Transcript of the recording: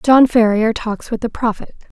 John Ferrier talks with the prophet.